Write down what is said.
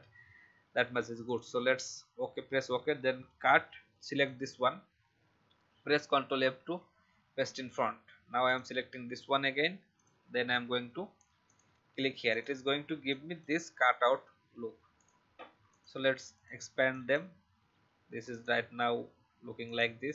that much is good. So let's press OK, then cut, select this one, press Ctrl F to paste in front. Now I am selecting this one again, then I am going to click here. It is going to give me this cutout look. So let's expand them. This is right now looking like this.